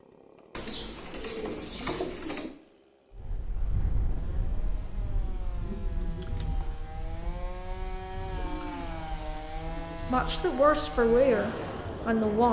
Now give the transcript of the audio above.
Much the worse for wear on the one.